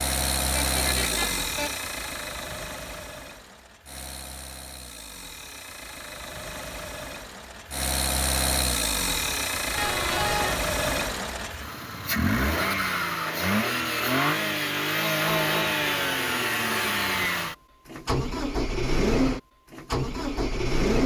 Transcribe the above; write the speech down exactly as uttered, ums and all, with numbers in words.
(no speech)